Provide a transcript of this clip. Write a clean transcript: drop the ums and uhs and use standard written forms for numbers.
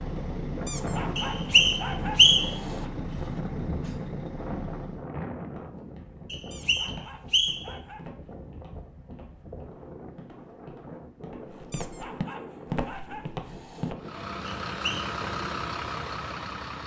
(no speech)